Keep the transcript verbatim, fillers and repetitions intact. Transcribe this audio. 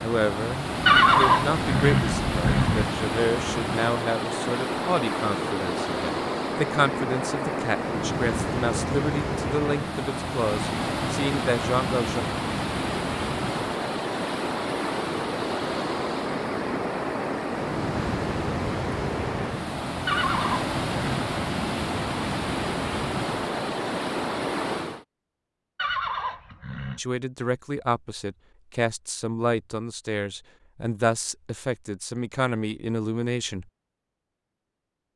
However, it would not be greatly surprised that Javert should now have a sort of haughty confidence in him. The confidence of the cat which grants the mouse liberty to the length of its claws, seeing that Jean Valjean situated directly opposite, cast some light on the stairs, and thus effected some economy in illumination.